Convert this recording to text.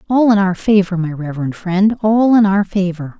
All in our favor, my reverend friend, all in our favor.